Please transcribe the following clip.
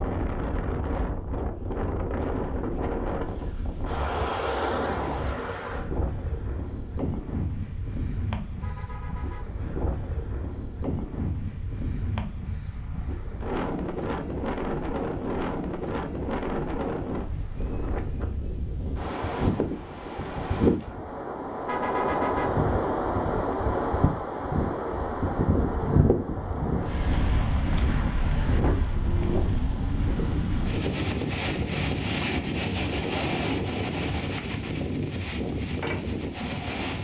(no speech)